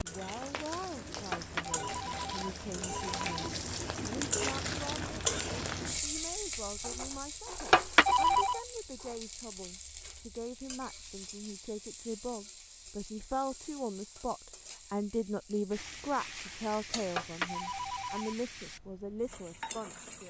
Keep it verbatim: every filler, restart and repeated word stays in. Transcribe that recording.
Well, well, cried the Wolf, when he came to an end, "I've eaten up twelve sausages, so you may as well give me my supper, and be done with the day's trouble." He gave him that, thinking he'd take it to the bog, but he fell to on the spot, and did not leave a scrap to tell tales on him, and the mistress was a little astonished to